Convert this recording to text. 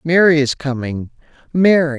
Mary is coming. Mary.